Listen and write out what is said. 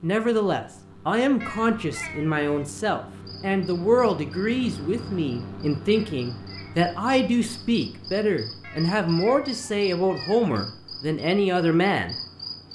Nevertheless, I am conscious in my own self, and the world agrees with me in thinking that I do speak better and have more to say about Homer than any other man.